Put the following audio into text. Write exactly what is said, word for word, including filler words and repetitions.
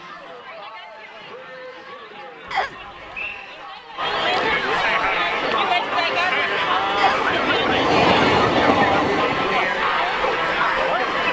(no speech)